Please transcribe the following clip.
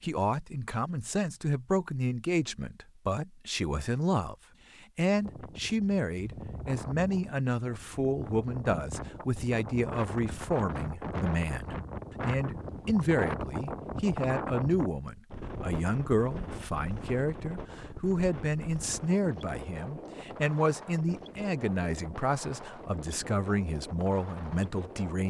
He ought, in common sense, to have broken the engagement, but she was in love, and she married, as many another fool woman does, with the idea of reforming the man. And invariably, he had a new woman, a young girl, fine character, who had been ensnared by him and was in the agonizing process of discovering his moral and mental derangement.